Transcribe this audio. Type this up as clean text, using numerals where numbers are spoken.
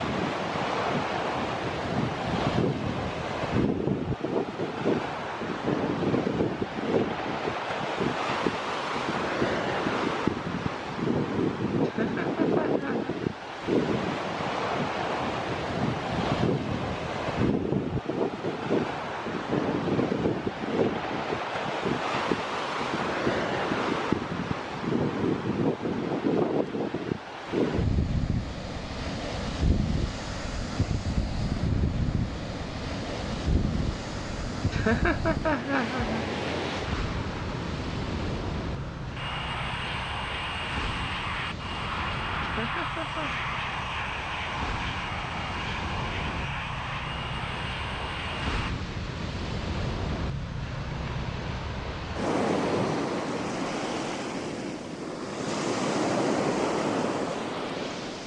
(no speech)